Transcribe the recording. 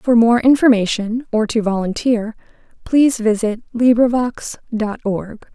For more information or to volunteer, please visit LibriVox.org.